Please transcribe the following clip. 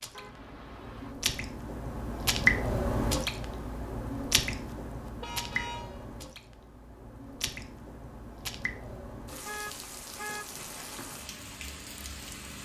(no speech)